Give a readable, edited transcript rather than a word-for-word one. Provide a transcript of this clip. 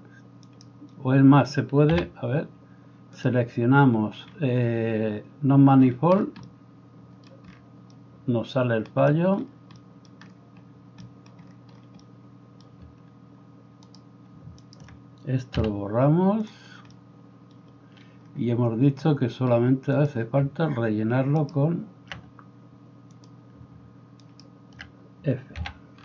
O es más, se puede, a ver, seleccionamos non-manifold, nos sale el fallo. Esto lo borramos y hemos dicho que solamente hace falta rellenarlo con F.